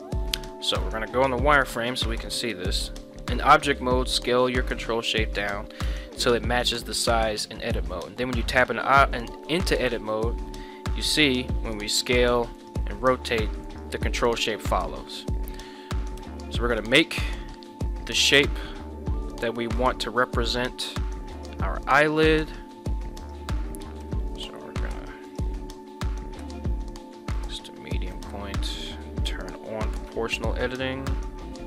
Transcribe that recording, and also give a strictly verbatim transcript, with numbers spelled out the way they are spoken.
So we're going to go on the wireframe so we can see this. In object mode, scale your control shape down until it matches the size in edit mode. And then when you tap in, uh, in, into edit mode, you see when we scale and rotate, the control shape follows. So we're going to make the shape that we want to represent our eyelid. So we're going to just a medium point, turn on proportional editing.